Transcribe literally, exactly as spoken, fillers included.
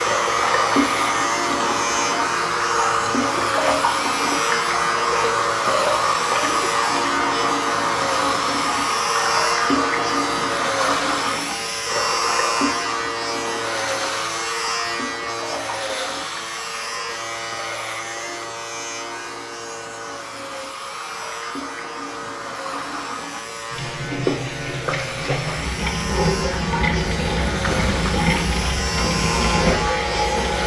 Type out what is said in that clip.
(no speech)